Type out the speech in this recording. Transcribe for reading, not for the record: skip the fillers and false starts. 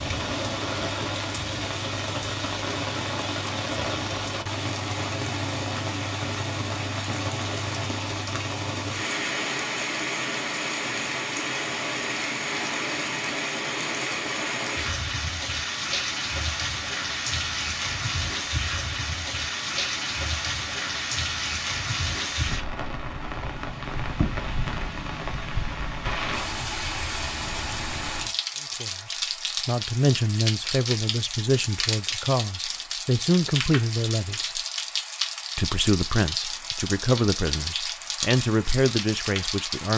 Not to mention men's favorable disposition towards the cause, they soon completed their levies. To pursue the prince, to recover the prisoners, and to repair the disgrace which the army